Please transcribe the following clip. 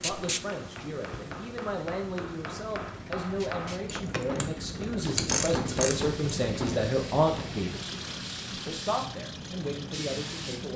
thoughtless friends jeer at him. Even my landlady herself has no admiration for him and excuses his presence by the circumstances that her aunt gave it to her. We'll stop there and wait for the other to take away.